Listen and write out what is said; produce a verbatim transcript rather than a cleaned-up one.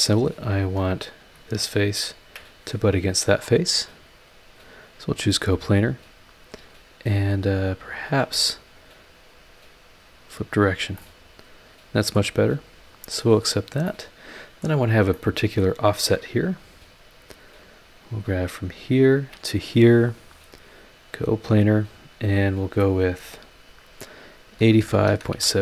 assemble it, I want this face to butt against that face. So we'll choose coplanar and uh, perhaps flip direction. That's much better. So we'll accept that. Then I want to have a particular offset here. We'll grab from here to here, coplanar, and we'll go with eighty-five point seven.